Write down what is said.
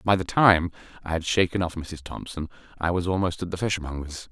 By the time I had shaken off Mrs. Thompson, I was almost at the fishmongers.